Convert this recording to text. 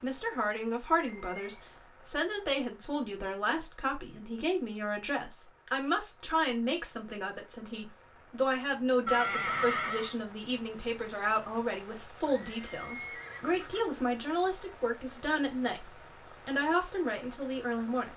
Mr. Harding of Harding Brothers said that they had sold you their last copy and he gave me your address. I must try and make something of it, said he, though I have no doubt that the first edition of the evening papers are out already with full details. A great deal of my journalistic work is done at night, and I often write until the early morning.